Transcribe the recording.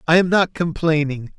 I am not complaining.